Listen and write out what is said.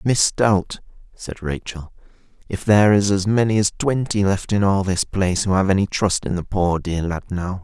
"Misdoubt," said Rachel. "If there is as many as 20 left in all this place who have any trust in the poor dear lad now."